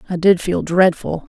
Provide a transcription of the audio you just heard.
I did feel dreadful.